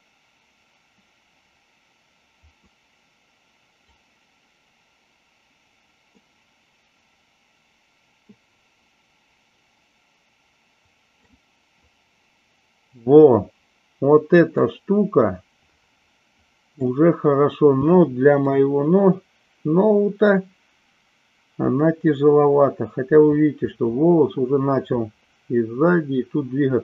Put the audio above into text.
Во, вот эта штука уже хорошо, но для моего ноута она тяжеловата. Хотя вы видите, что волос уже начал и сзади, и тут двигаться.